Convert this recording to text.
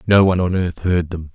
No one on earth heard them.